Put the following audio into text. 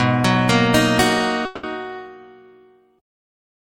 (no speech)